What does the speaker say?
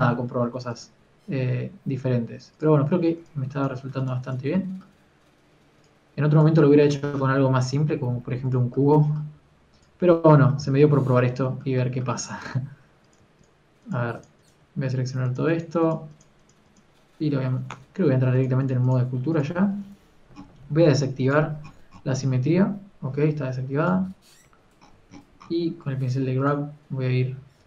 a comprobar cosas diferentes. Pero bueno, creo que me estaba resultando bastante bien. En otro momento lo hubiera hecho con algo más simple, como por ejemplo un cubo. Pero bueno, se me dio por probar esto y ver qué pasa. A ver, voy a seleccionar todo esto. Y creo que voy a entrar directamente en el modo de escultura ya. Voy a desactivar la simetría. Ok, está desactivada. Y con el pincel de grab voy a ir